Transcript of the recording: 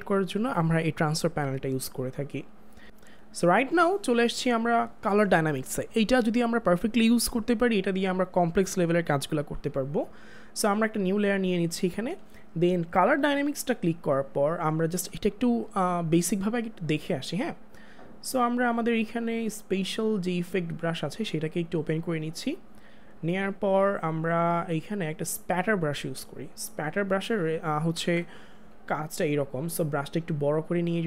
করার জন্য আমরা এই ট্রান্সফার প্যানেলটা ইউজ করে থাকি। সো রাইট নাও চলে এসেছি আমরা কালার ডাইনামিক্সে। এইটা যদি আমরা পারফেক্টলি ইউজ করতে পারি, এটা দিয়ে আমরা কমপ্লেক্স লেভেলের কাজগুলো করতে পারবো। সো আমরা একটা নিউ লেয়ার নিয়ে নিচ্ছি এখানে, দেন কালার ডাইনামিক্সটা ক্লিক করার পর আমরা জাস্ট এটা একটু বেসিকভাবে একটু দেখে আসি। হ্যাঁ, সো আমরা আমাদের এখানে স্পেশাল যে ইফেক্ট ব্রাশ আছে সেটাকে একটু ওপেন করে নিচ্ছি। নেওয়ার পর আমরা এইখানে একটা স্প্যাটার ব্রাশ ইউজ করি। স্প্যাটার ব্রাশের হচ্ছে কাজটা এরকম। সো ব্রাশটা একটু বড় করে নিয়ে